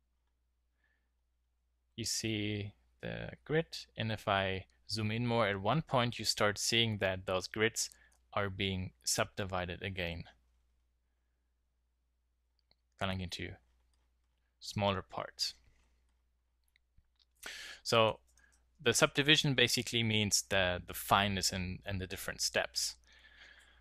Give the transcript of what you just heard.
you see the grid, and if I zoom in more at one point, you start seeing that those grids are being subdivided again, going into smaller parts. So the subdivision basically means the fineness and the different steps.